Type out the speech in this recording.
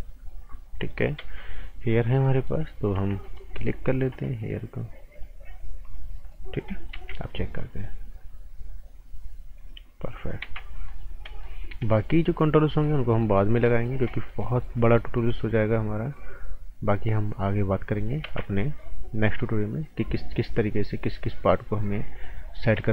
ठीक है, हेयर है हमारे पास तो हम क्लिक कर लेते हैं हेयर को। ठीक है, आप चेक करते हैं, परफेक्ट। बाकी जो कंट्रोल्स होंगे उनको हम बाद में लगाएंगे क्योंकि बहुत बड़ा ट्यूटोरियल हो जाएगा हमारा। बाकी हम आगे बात करेंगे अपने नेक्स्ट ट्यूटोरियल में कि किस तरीके से किस पार्ट को हमें सेट कर